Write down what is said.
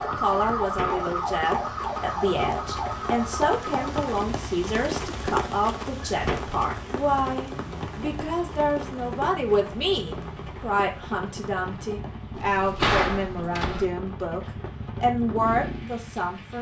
collar was a little jagged at the edge, and so came the long scissors to cut off the jagged part. "Why, because there's nobody with me!" cried Humpty Dumpty, out the memorandum book, and worked the sum for